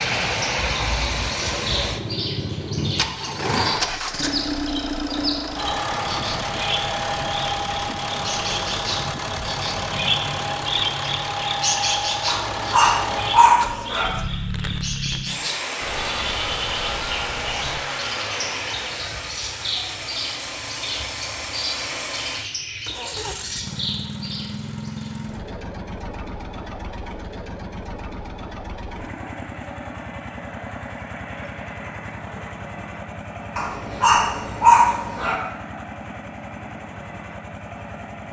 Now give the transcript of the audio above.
(no speech)